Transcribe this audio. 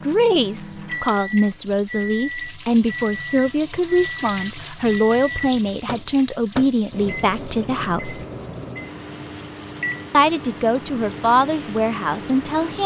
Grace!" called Miss Rosalie, and before Sylvia could respond, her loyal playmate had turned obediently back to the house. She decided to go to her father's warehouse and tell him